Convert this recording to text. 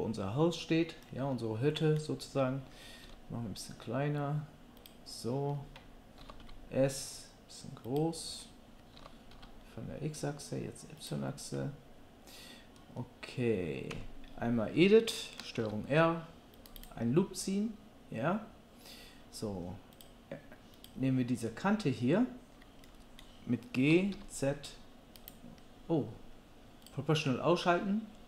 unser Haus steht, ja, unsere Hütte sozusagen. Machen wir ein bisschen kleiner. So. S, bisschen groß. Von der X-Achse, jetzt Y-Achse. Okay. Einmal Edit, Steuerung R, ein Loop ziehen, ja. So. Nehmen wir diese Kante hier mit G, Z. Oh. Proportional ausschalten.